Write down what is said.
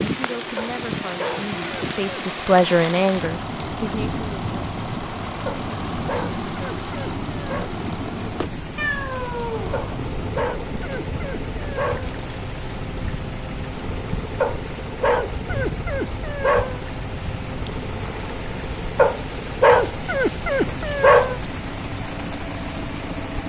Pluto could never find it easy to face displeasure and anger. His nature was